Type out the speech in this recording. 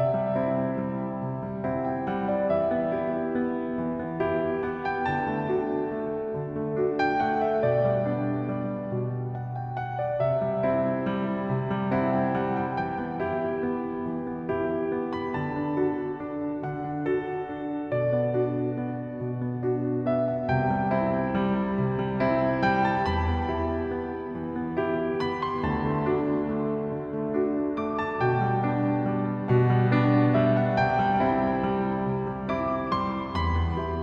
(no speech)